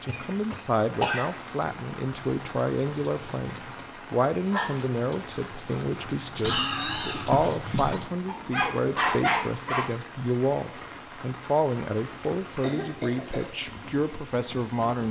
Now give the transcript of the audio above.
circumference side was now flattened into a triangular plane, widening from the narrow tip in which we stood to all of 500 feet where its base rested against the wall, and falling at a full 30-degree pitch. You're a professor of modern